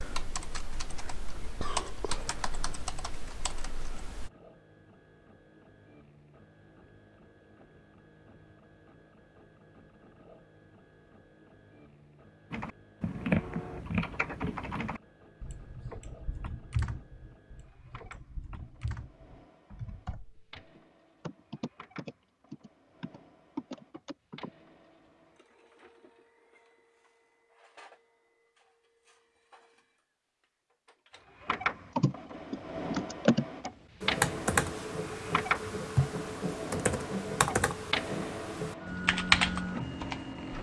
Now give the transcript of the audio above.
(no speech)